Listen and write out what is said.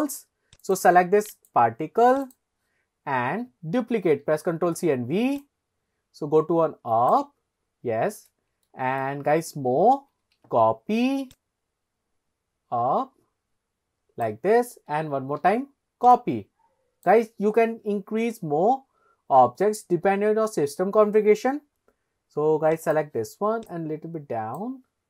So select this particle and duplicate. Press Ctrl C and V. So go to on up. Yes. And guys, more. Copy. Up. Like this. And one more time. Copy. Guys, you can increase more objects depending on your system configuration. So guys, select this one and little bit down.